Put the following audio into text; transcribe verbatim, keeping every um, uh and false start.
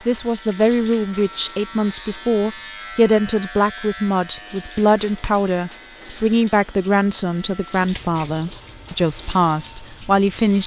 This was the very room which, eight months before, he had entered black with mud, with blood and powder, bringing back the grandson to the grandfather. Just past, while he finished